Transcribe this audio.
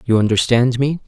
You understand me?